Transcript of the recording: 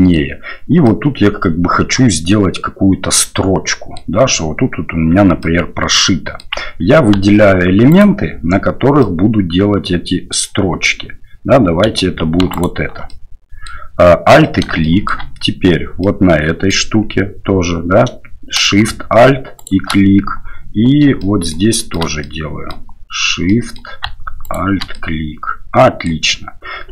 И вот тут я как бы хочу сделать какую-то строчку, да, что вот тут у меня, например, прошито. Я выделяю элементы, на которых буду делать эти строчки. Да, давайте это будет вот это. Alt и клик. Теперь вот на этой штуке тоже, да, Shift, Alt и клик. И вот здесь тоже делаю Shift, Alt, клик. Отлично.